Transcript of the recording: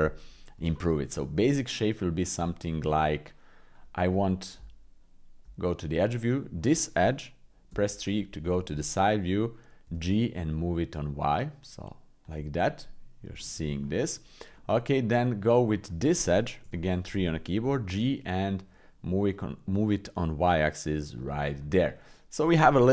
improve it. So basic shape will be something like, I want go to the edge view, this edge, press 3 to go to the side view, G and move it on Y. So like that, you're seeing this. Okay, then go with this edge, again 3 on a keyboard, G, and move it on Y axis right there. So we have a little